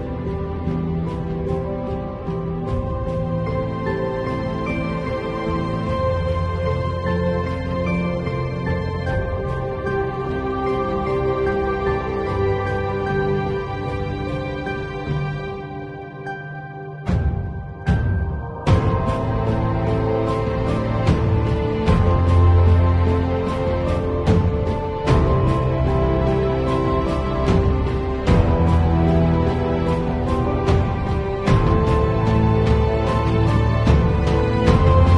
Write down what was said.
(no speech)